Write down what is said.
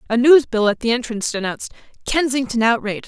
A news bill at the entrance announced, "Kensington outrage.